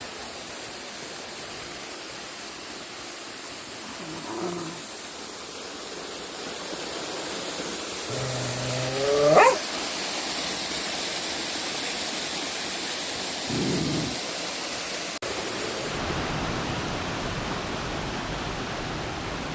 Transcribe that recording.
(no speech)